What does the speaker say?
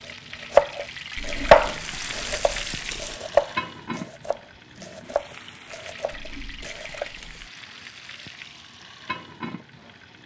(no speech)